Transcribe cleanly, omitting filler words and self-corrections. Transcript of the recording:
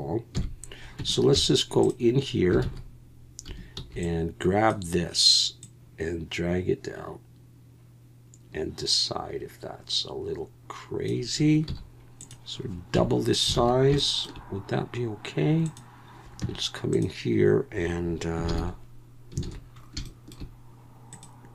So let's just go in here and grab this and drag it down and decide if that's a little crazy. So double this size. Would that be okay? Let's come in here and